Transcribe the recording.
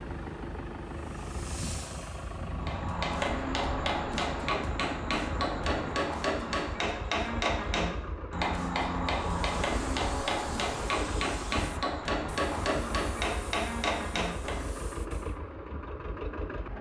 (no speech)